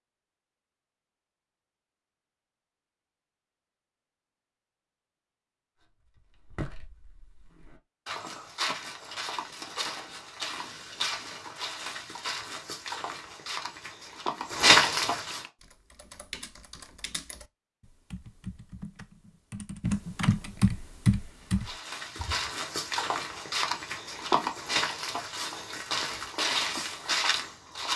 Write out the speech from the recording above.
(no speech)